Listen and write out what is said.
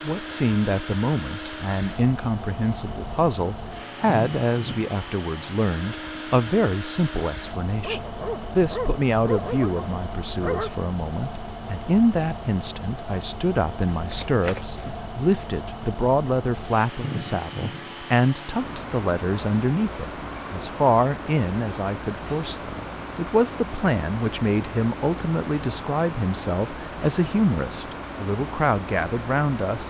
What seemed at the moment an incomprehensible puzzle had, as we afterwards learned, a very simple explanation. This put me out of view of my pursuers for a moment, and in that instant I stood up in my stirrups, lifted the broad leather flap of the saddle, and tucked the letters underneath it, as far in as I could force them. It was the plan which made him ultimately describe himself as a humorist. A little crowd gathered round us,